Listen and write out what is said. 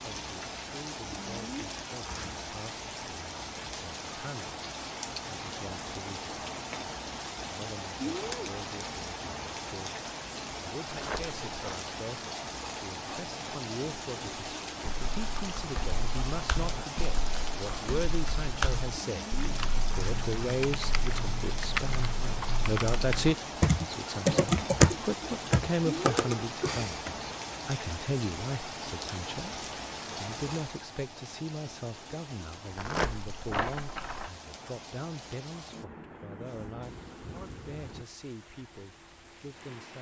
of the true important portion of Hannah. I just want to read it. Another message worthy of imitation. I would have guessed it for us both. We impress upon the author of the history that if he prints it again, he must not forget what worthy Sancho has said. God will raise the temple of Spain. No doubt that's it, answered Sancho. But what became of the 100 crowns? I can tell you why, said Sancho. I did not expect to see myself governor of an island before long. I will drop down devil's foot, for though alive I can't bear to see people give themselves